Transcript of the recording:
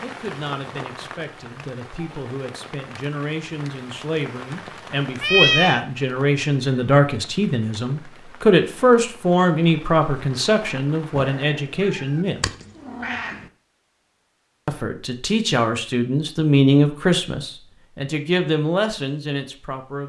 It could not have been expected that a people who had spent generations in slavery, and before that, generations in the darkest heathenism, could at first form any proper conception of what an education meant. Effort to teach our students the meaning of Christmas, and to give them lessons in its proper